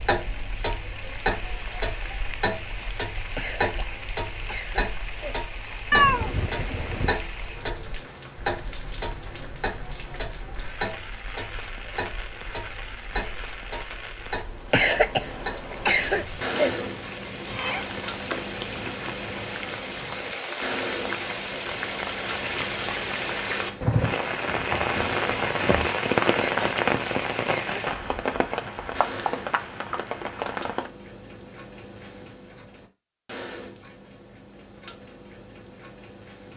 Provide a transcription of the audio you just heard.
(no speech)